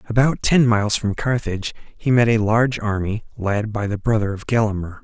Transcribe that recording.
About 10 miles from Carthage, he met a large army led by the brother of Gelimer.